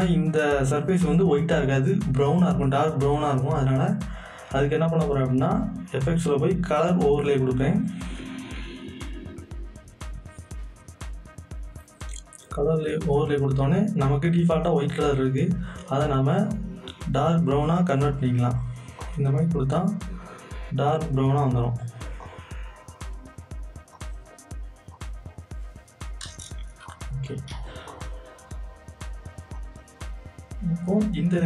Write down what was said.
இந்த சர்ஃபேஸ் வந்து ஒயிட்டாக இருக்காது, ப்ரௌனாக இருக்கும், டார்க் ப்ரௌனாக இருக்கும். அதனால் அதுக்கு என்ன பண்ண போகிறேன் அப்படின்னா எஃபெக்ட்ஸில் போய் கலர் ஓவர்லே கொடுப்பேன். கலர்லே ஓவர்லே கொடுத்தோன்னே நமக்கு டிஃபால்ட்டாக ஒயிட் கலர் இருக்குது. அதை நம்ம டார்க் ப்ரௌனாக கன்வெர்ட் பண்ணிக்கலாம். இந்த மாதிரி கொடுத்தா டார்க் ப்ரௌனாக வந்துடும். ஓகே, இப்போது இந்த